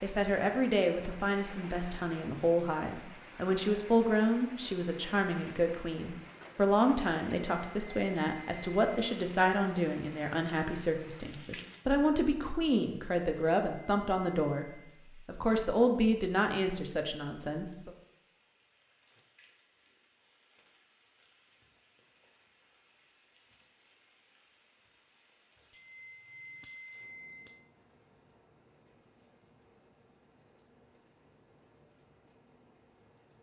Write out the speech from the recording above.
They fed her every day with the finest and best honey in the whole hive, and when she was full grown she was a charming and good queen. For a long time they talked this way and that as to what they should decide on doing in their unhappy circumstances. "But I want to be queen," cried the grub, and thumped on the door. Of course the old bee did not answer such nonsense,